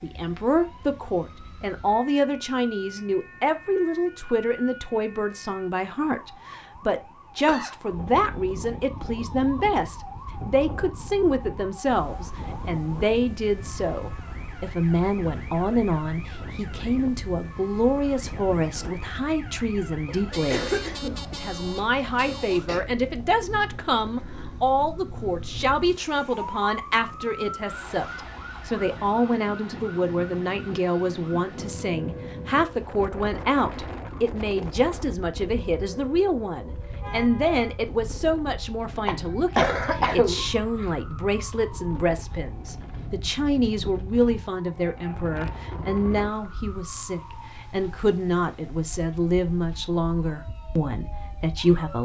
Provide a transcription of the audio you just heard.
The emperor, the court, and all the other Chinese knew every little twitter in the toy bird song by heart, but just for that reason it pleased them best. They could sing with it themselves, and they did so. If a man went on and on, he came into a glorious forest with high trees and deep lakes. It has my high favor, and if it does not come, all the court shall be trampled upon after it has supped. So they all went out into the wood where the nightingale was wont to sing. Half the court went out. It made just as much of a hit as the real one. And then it was so much more fine to look at. It shone like bracelets and breastpins. The Chinese were really fond of their emperor, and now he was sick and could not, it was said, live much longer. That you have a